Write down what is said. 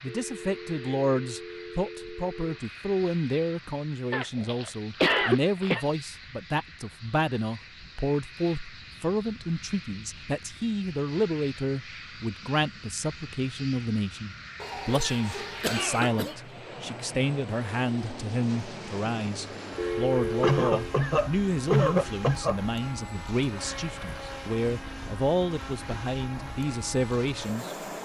The disaffected lords thought proper to throw in their conjurations also, and every voice but that of Badenoch poured forth fervent entreaties that he, their liberator, would grant the supplication of the nation. Blushing and silent, she extended her hand to him to rise. Lord Lochrock knew his own influence in the minds of the bravest chieftains, where, of all that was behind these asseverations,